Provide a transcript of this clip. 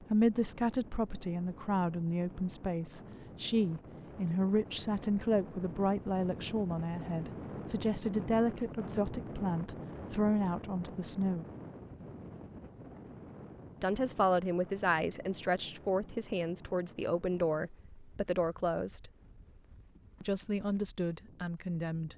Amid the scattered property and the crowd in the open space, she, in her rich satin cloak with a bright lilac shawl on her head, suggested a delicate exotic plant thrown out onto the snow. Dantes followed him with his eyes and stretched forth his hands towards the open door, but the door closed. Justly understood and condemned.